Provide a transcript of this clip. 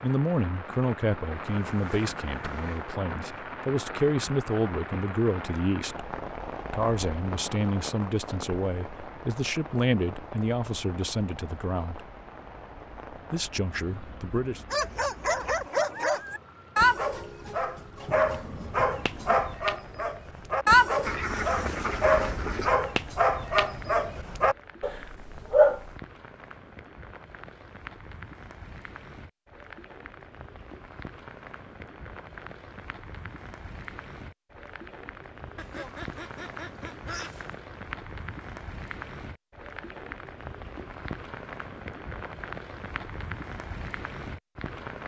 In the morning Colonel Capell came from a base camp on one of the planes that was to carry Smith Oldwick and the girl to the east. Tarzan was standing some distance away as the ship landed and the officer descended to the ground. This juncture, the British